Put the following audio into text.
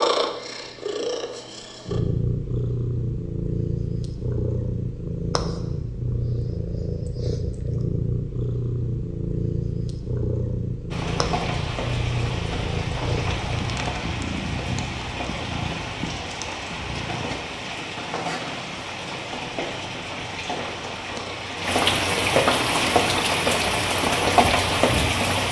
(no speech)